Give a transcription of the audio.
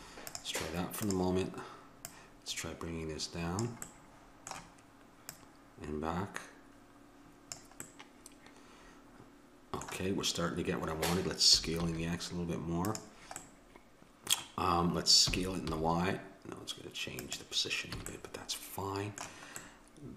Let's try that for the moment. Let's try bringing this down and back. Okay, we're starting to get what I wanted. Let's scale in the X a little bit more. Let's scale it in the Y. No, it's going to change the positioning a bit, but that's fine.